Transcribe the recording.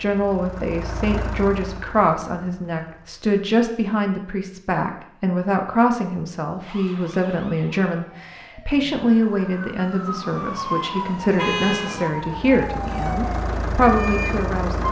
general with a St. George's cross on his neck, stood just behind the priest's back, and without crossing himself, he was evidently a German, patiently awaited the end of the service, which he considered it necessary to hear to the end, probably to arouse the